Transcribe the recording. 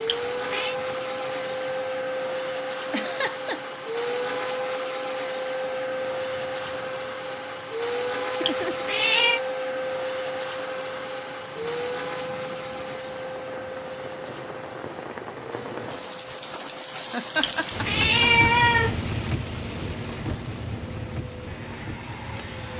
(no speech)